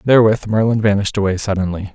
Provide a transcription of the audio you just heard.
Therewith Merlin vanished away suddenly.